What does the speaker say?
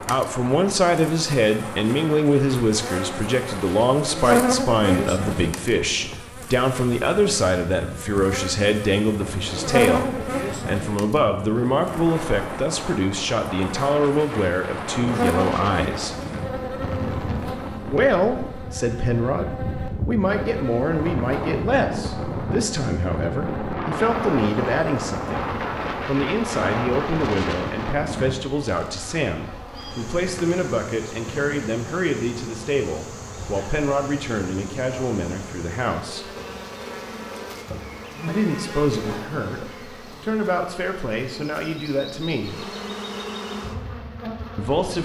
Out from one side of his head and mingling with his whiskers projected the long spiked spine of the big fish. Down from the other side of that ferocious head dangled the fish's tail, and from above the remarkable effect thus produced shot the intolerable glare of 2 yellow eyes. "Well," said Penrod, "we might get more and we might get less." This time, however, he felt the need of adding something. From the inside he opened the window and passed vegetables out to Sam, who placed them in a bucket and carried them hurriedly to the stable, while Penrod returned in a casual manner through the house. "I didn't suppose it would hurt. Turnabout's fair play, so now you do that to me." Convulsive